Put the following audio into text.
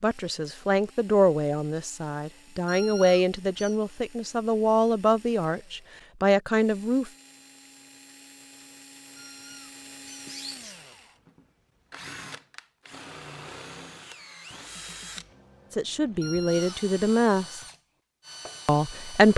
Buttresses flank the doorway on this side, dying away into the general thickness of the wall above the arch by a kind of roof. It should be related to the Damas, and